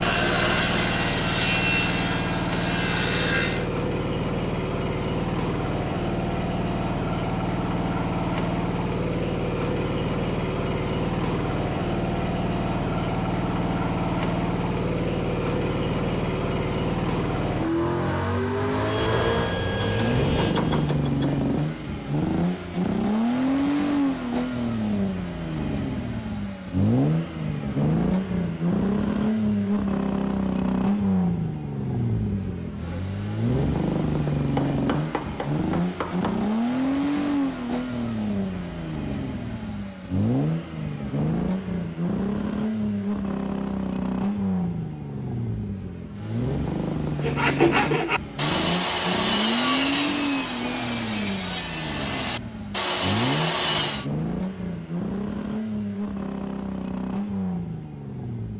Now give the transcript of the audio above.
(no speech)